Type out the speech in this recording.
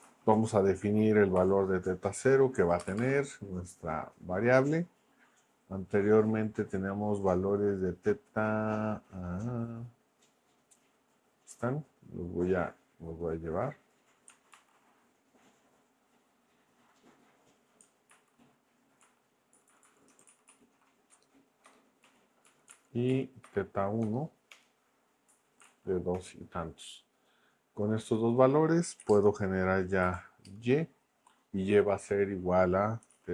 Vamos a definir el valor de θ0 que va a tener nuestra variable. Anteriormente tenemos valores de θ. Están, los voy a llevar. Y θ1 de 2 y tantos. Con estos dos valores puedo generar ya y va a ser igual a